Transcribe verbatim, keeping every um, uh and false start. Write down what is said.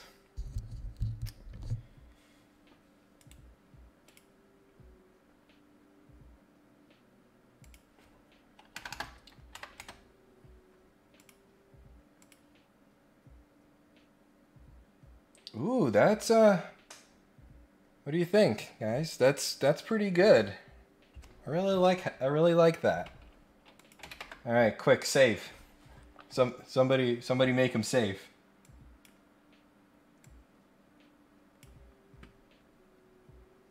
Ooh, that's uh what do you think, guys? That's that's pretty good. I really like I really like that. All right, quick save. Some somebody somebody make him save.